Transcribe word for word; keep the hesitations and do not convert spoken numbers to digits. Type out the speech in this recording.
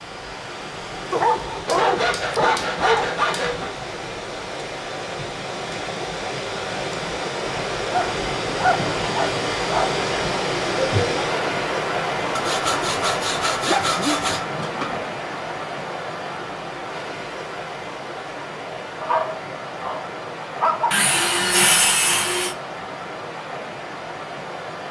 (no speech)